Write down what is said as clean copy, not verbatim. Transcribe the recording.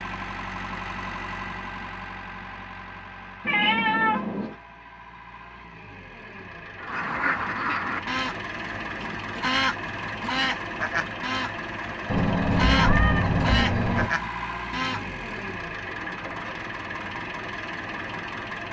(no speech)